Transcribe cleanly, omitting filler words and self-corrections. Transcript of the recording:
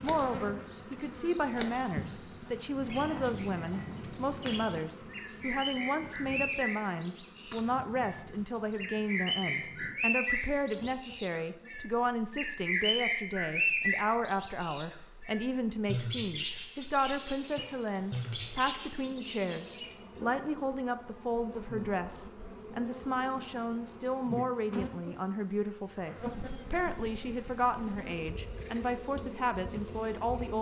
Moreover, he could see by her manners that she was one of those women, mostly mothers, who having once made up their minds, will not rest until they have gained their end, and are prepared, if necessary, to go on insisting day after day, and hour after hour, and even to make scenes. His daughter, Princess Helene, passed between the chairs, lightly holding up the folds of her dress, and the smile shone still more radiantly on her beautiful face. Apparently she had forgotten her age, and by force of habit employed all the old